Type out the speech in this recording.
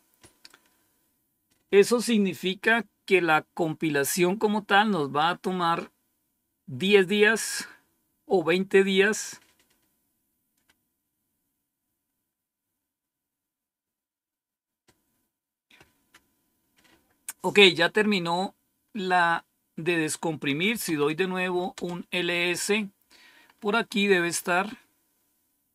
Eso significa que la compilación como tal nos va a tomar 10 días o 20 días Ok, ya terminó la de descomprimir. Si doy de nuevo un ls, por aquí debe estar